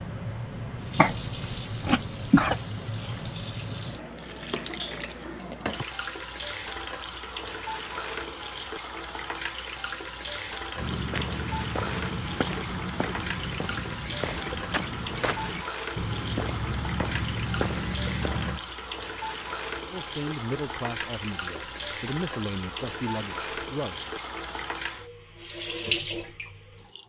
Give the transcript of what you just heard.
Stained middle-class automobile with a miscellany of dusty luggage, rugs,